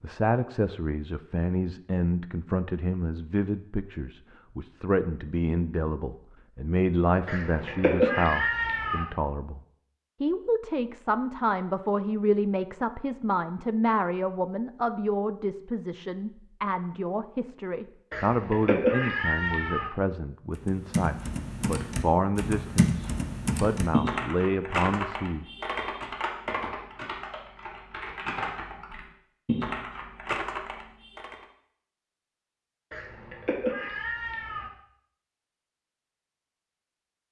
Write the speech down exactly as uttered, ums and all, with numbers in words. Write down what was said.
The sad accessories of Fanny's end confronted him as vivid pictures which threatened to be indelible, and made life in Bathsheba's house intolerable. He will take some time before he really makes up his mind to marry a woman of your disposition and your history. Not a boat of any kind was at present within sight, but far in the distance, Budmouth lay upon the sea.